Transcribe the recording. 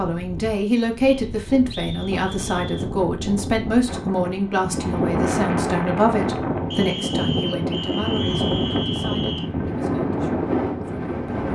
The following day, he located the flint vein on the other side of the gorge and spent most of the morning blasting away the sandstone above it. The next time he went into Mallory's vault, he decided he was going to